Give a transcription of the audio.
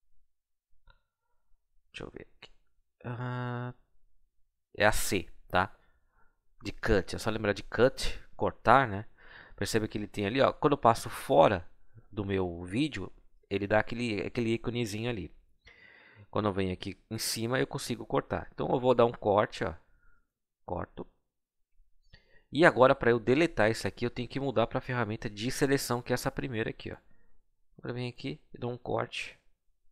Deixa eu ver aqui. É a C, tá? De cut. É só lembrar de cut, cortar, né? Percebe que ele tem ali, ó. Quando eu passo fora do meu vídeo, ele dá aquele íconezinho ali. Quando eu venho aqui em cima, eu consigo cortar. Então eu vou dar um corte, ó. Corto. E agora, para eu deletar isso aqui, eu tenho que mudar para a ferramenta de seleção, que é essa primeira aqui, ó. Agora eu venho aqui e dou um corte.